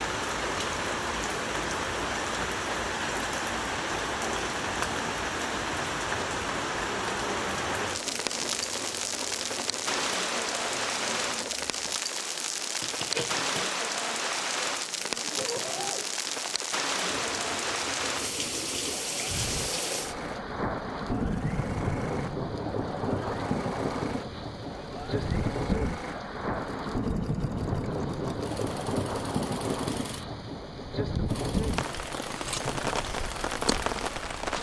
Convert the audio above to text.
(no speech)